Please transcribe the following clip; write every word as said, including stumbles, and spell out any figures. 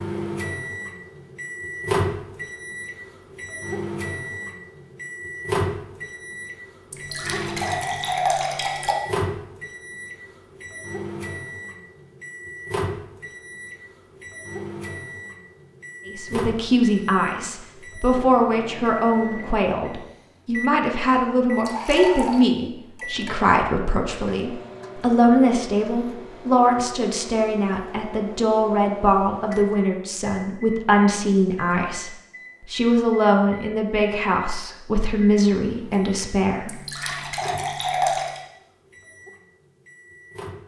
With accusing eyes, before which her own quailed. "You might have had a little more faith in me," she cried reproachfully. Alone in the stable, Lawrence stood staring out at the dull red ball of the wintered sun with unseeing eyes. She was alone in the big house with her misery and despair.